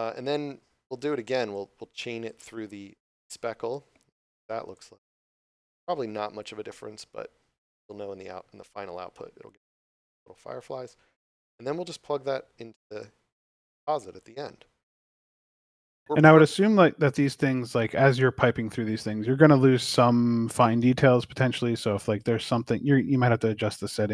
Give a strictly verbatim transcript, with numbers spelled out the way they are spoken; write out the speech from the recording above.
Uh, and then we'll do it again. We'll, we'll chain it through the speckle. That looks like probably not much of a difference, but you'll know in the out in the final output it'll get little fireflies. And then we'll just plug that into the composite at the end. We're and I would assume like that these things, like as you're piping through these things, you're going to lose some fine details potentially. So if like there's something, you you might have to adjust the setting.